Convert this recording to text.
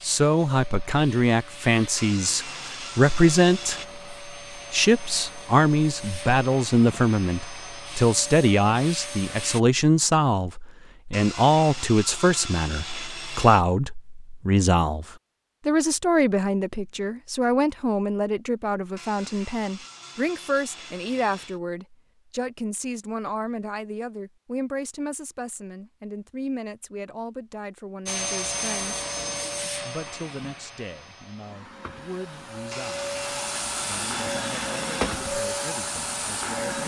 So hypochondriac fancies represent ships, armies, battles in the firmament, till steady eyes the exhalation solve, and all to its first matter, cloud, resolve. There was a story behind the picture, so I went home and let it drip out of a fountain pen. Drink first and eat afterward. Judkin seized one arm and I the other. We embraced him as a specimen, and in 3 minutes we had all but died for one another's friends. But till the next day, my would resolve.